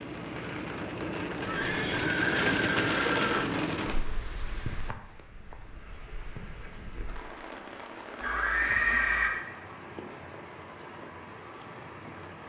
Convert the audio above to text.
(no speech)